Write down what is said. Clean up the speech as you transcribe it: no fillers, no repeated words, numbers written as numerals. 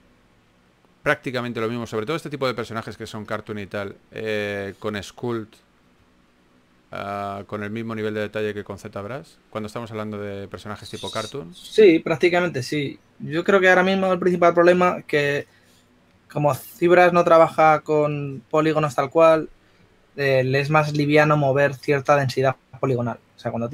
prácticamente lo mismo, sobre todo este tipo de personajes que son cartoon y tal, con Sculpt, con el mismo nivel de detalle que con ZBrush, cuando estamos hablando de personajes tipo cartoon. Sí, prácticamente sí. Yo creo que ahora mismo el principal problema es que como ZBrush no trabaja con polígonos tal cual, le es más liviano mover cierta densidad poligonal. O sea, cuando